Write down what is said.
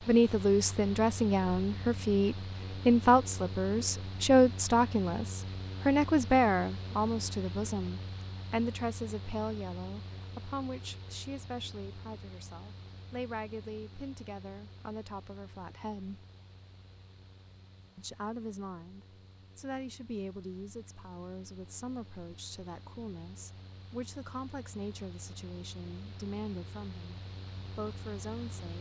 Beneath a loose, thin dressing gown, her feet, in felt slippers, showed stockingless. Her neck was bare, almost to the bosom, and the tresses of pale yellow, upon which she especially prided herself, lay raggedly pinned together on the top of her flat head. Out of his mind, so that he should be able to use its powers with some approach to that coolness which the complex nature of the situation demanded from him, both for his own sake